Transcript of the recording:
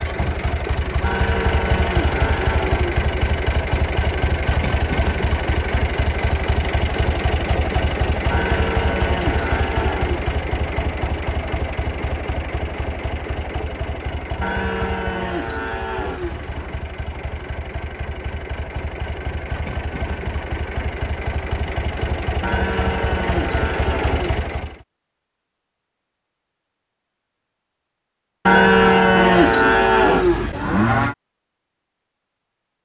(no speech)